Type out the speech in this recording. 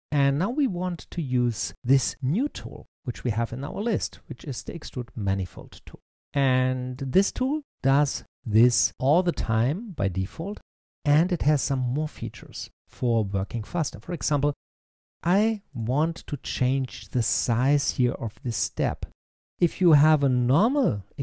And now we want to use this new tool, which we have in our list, which is the Extrude Manifold tool. And this tool does this all the time by default, and it has some more features for working faster. For example, I want to change the size here of this step. If you have a normal